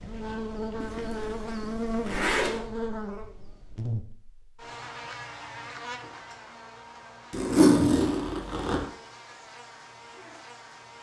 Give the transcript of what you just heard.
(no speech)